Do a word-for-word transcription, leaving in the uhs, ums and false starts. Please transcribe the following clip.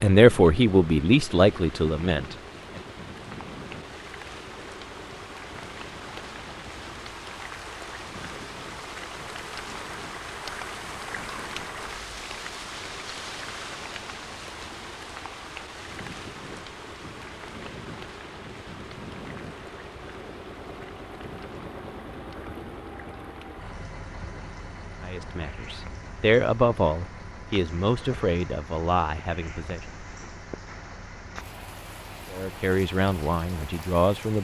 and therefore he will be least likely to lament. Matters. There, above all, he is most afraid of a lie having possession. Sarah carries round wine which he draws from the